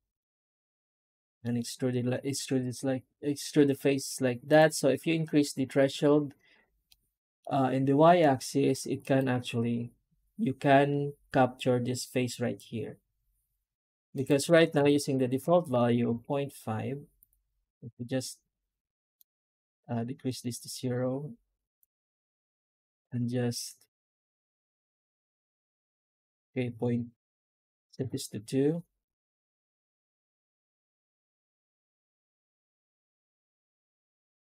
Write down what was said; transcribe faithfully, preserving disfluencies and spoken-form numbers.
and extrude it like extrude it's like extrude the face like that. So if you increase the threshold uh, in the y-axis, it can actually you can capture this face right here, because right now using the default value of zero point five, if we just uh, decrease this to zero and just okay point set this to two.